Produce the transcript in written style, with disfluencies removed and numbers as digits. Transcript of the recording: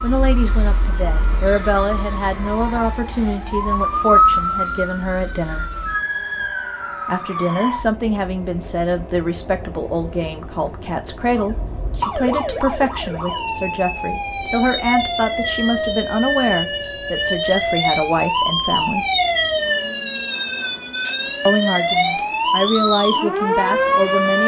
When the ladies went up to bed, Arabella had had no other opportunity than what fortune had given her at dinner. After dinner, something having been said of the respectable old game called Cat's Cradle, she played it to perfection with Sir Geoffrey, till her aunt thought that she must have been unaware that Sir Geoffrey had a wife and family. Following argument, I realized, looking back over many